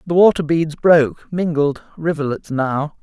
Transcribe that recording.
The water beads broke, mingled, rivulets now,